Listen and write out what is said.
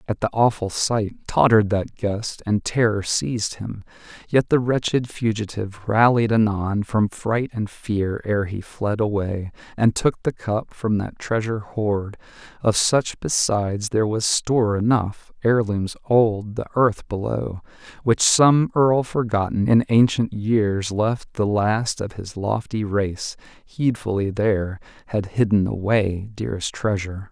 At the awful sight tottered that guest, and terror seized him. Yet the wretched fugitive rallied anon from fright and fear ere he fled away, and took the cup from that treasure hoard. Of such besides there was store enough, heirlooms old, the earth below, which some earl forgotten in ancient years left the last of his lofty race, heedfully there had hidden away dearest treasure.